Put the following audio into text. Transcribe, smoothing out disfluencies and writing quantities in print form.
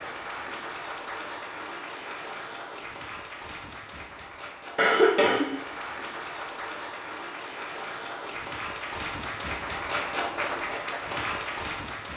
(no speech)